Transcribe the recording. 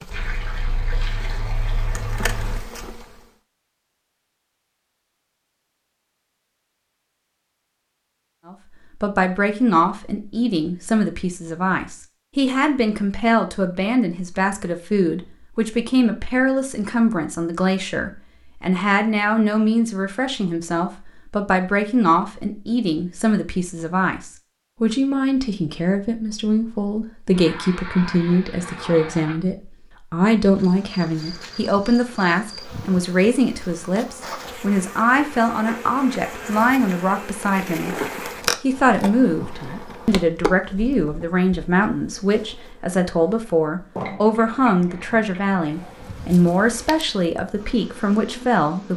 But by breaking off and eating some of the pieces of ice. He had been compelled to abandon his basket of food, which became a perilous encumbrance on the glacier, and had now no means of refreshing himself but by breaking off and eating some of the pieces of ice. "Would you mind taking care of it, Mr. Wingfold?" the gatekeeper continued as the curate examined it. "I don't like having it." He opened the flask and was raising it to his lips when his eye fell on an object lying on the rock beside him. He thought it moved, and did a direct view of the range of mountains which, as I told before, overhung the Treasure Valley, and more especially of the peak from which fell the